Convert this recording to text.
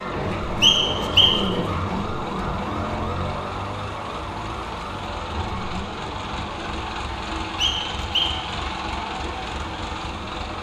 (no speech)